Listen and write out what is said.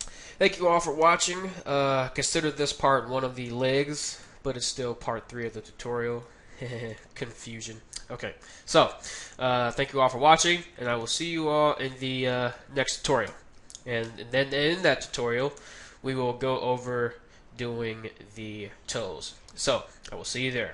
Thank you all for watching. Consider this part one of the legs, but it's still part 3 of the tutorial. Confusion. Okay, so thank you all for watching, and I will see you all in the next tutorial. And then in that tutorial, we will go over doing the toes. So I will see you there.